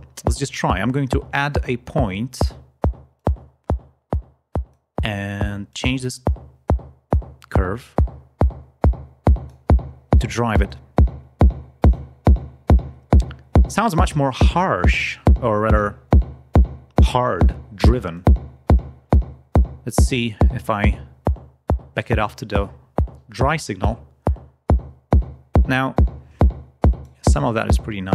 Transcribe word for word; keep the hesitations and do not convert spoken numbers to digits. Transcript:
let's just try. I'm going to add a point and change this curve to drive it. Sounds much more harsh, or rather hard driven. Let's see if I back it off to the dry signal. Now, some of that is pretty nice.